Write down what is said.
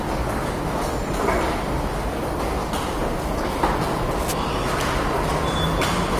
(no speech)